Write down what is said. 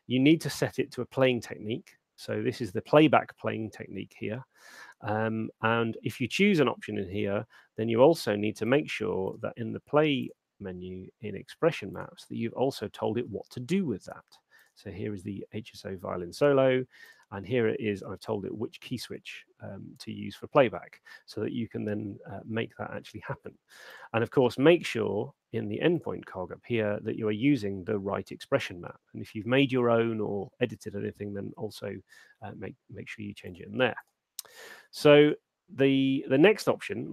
you need to set it to a playing technique. So this is the playback playing technique here. And if you choose an option in here, then you also need to make sure that in the play menu in expression maps that you've also told it what to do with that. So here is the HSO violin solo, and here it is, I've told it which key switch to use for playback, so that you can then make that actually happen. And of course, make sure in the endpoint cog up here that you are using the right expression map. And if you've made your own or edited anything, then also make sure you change it in there. So the next option